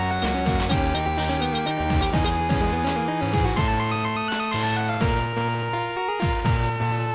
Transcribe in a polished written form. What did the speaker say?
(no speech)